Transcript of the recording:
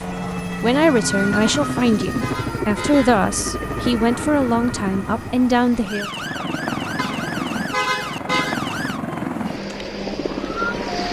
When I return, I shall find you." After thus, he went for a long time up and down the hill.